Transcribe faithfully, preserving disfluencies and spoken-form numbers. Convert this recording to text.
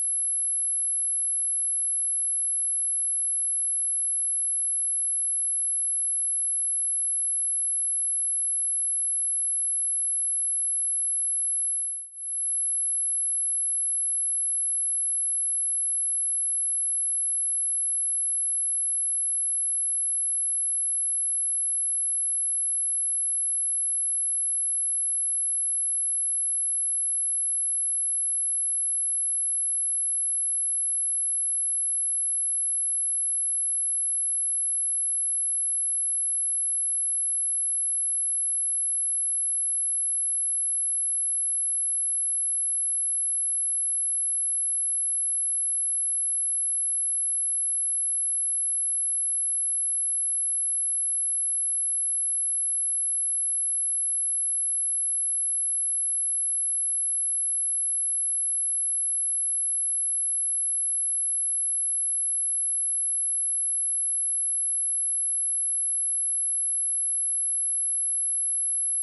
(no speech)